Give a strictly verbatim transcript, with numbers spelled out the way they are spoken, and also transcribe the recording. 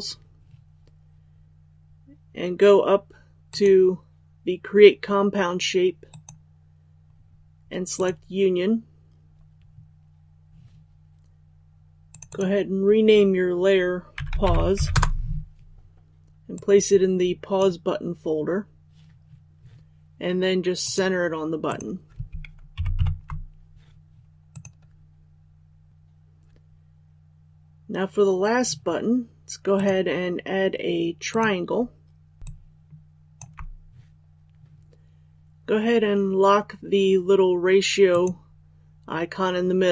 and go up to the Create Compound Shape and select Union. Go ahead and rename your layer Pause and place it in the Pause Button folder, and then just center it on the button. Now for the last button, let's go ahead and add a triangle. Go ahead and lock the little ratio icon in the middle.